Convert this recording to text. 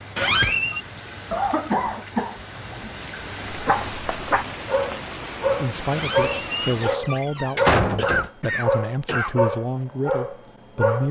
In spite of which, there was small doubt now that as an answer to his long riddle, the